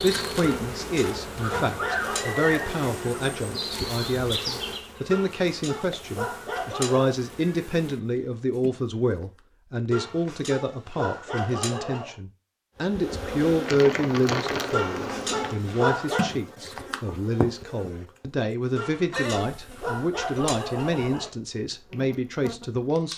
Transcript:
This acquaintance is, in fact, a very powerful adjunct to ideality, but in the case in question, it arises independently of the author's will and is altogether apart from his intention, and its pure virgin limbs to fold in whitest cheeks of lilies cold. Today, with a vivid delight, and which delight in many instances may be traced to the one